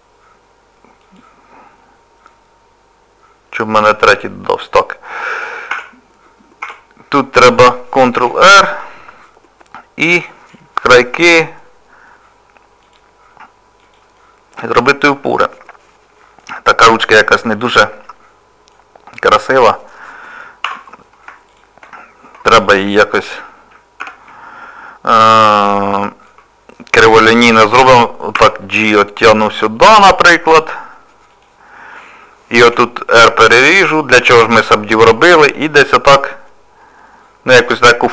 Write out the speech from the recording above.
щоб мене третій додався. Так. Тут треба Ctrl-R і крайки зробити упори. Така ручка якась не дуже красива. Треба її якось криволінійно зробимо. Отак G оттягну сюди, наприклад. І отут R переріжу, для чого ж ми сабдів робили. І десь отак, ну якусь таку